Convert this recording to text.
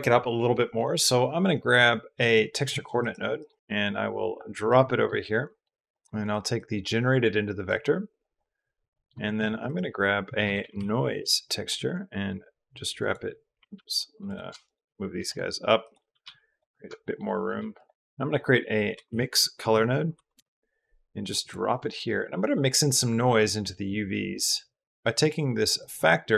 it up a little bit more. So I'm going to grab a texture coordinate node and I will drop it over here. And I'll take the generated into the vector. And then I'm going to grab a noise texture and just drop it. Oops, I'm going to move these guys up, create a bit more room. I'm going to create a mix color node and just drop it here. And I'm going to mix in some noise into the UVs by taking this factor